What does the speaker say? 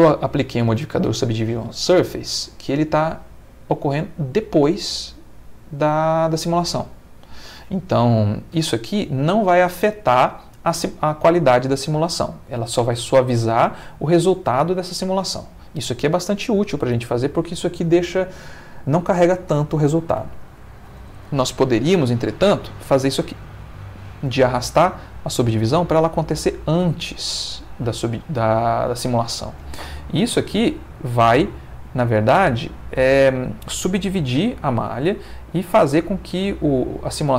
Eu apliquei um modificador subdivision surface que ele está ocorrendo depois da simulação. Então, isso aqui não vai afetar a qualidade da simulação. Ela só vai suavizar o resultado dessa simulação. Isso aqui é bastante útil para a gente fazer, porque isso aqui não carrega tanto o resultado. Nós poderíamos, entretanto, fazer isso aqui, de arrastar a subdivisão para ela acontecer antes da simulação. E isso aqui vai, na verdade, subdividir a malha e fazer com que a simulação